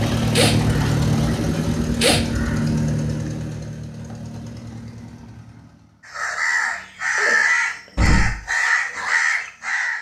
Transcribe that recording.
(no speech)